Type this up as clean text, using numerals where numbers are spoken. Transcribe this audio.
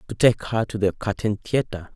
to take her to the Curtain Theatre.